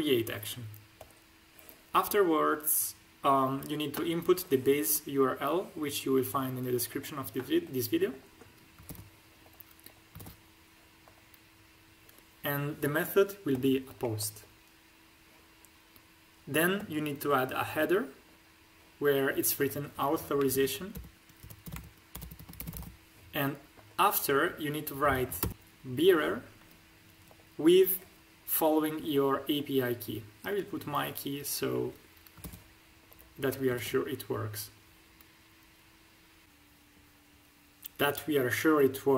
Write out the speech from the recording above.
create action. Afterwards, you need to input the base URL, which you will find in the description of this video. And the method will be a post. Then you need to add a header where it's written authorization. And after, you need to write bearer with following your API key. I will put my key so that we are sure it works.